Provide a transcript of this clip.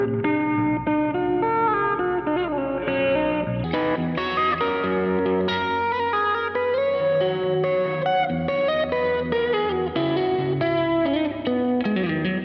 (no speech)